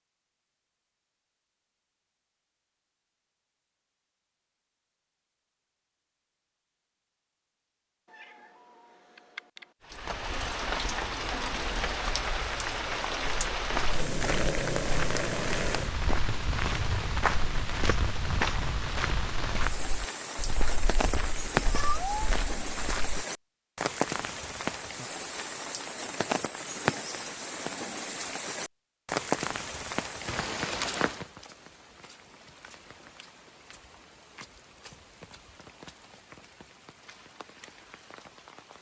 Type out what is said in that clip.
(no speech)